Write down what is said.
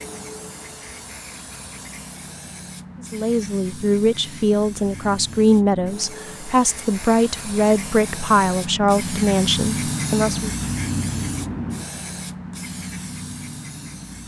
Lazily through rich fields and across green meadows, past the bright red brick pile of Charlotte Mansion,